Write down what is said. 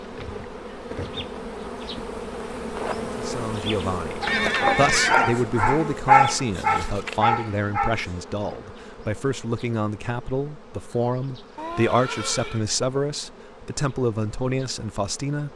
San Giovanni. Thus, they would behold the Colosseum without finding their impressions dulled, by first looking on the Capitol, the Forum, the Arch of Septimus Severus, the Temple of Antonius and Faustina,